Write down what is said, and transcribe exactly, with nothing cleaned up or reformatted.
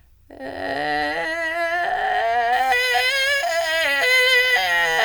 (no speech)